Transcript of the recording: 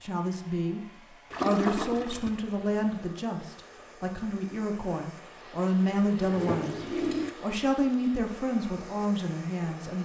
shall this be? Are their souls come to the land of the just, like hungry Iroquois or unmanly Delawares? Or shall they meet their friends with arms in their hands, and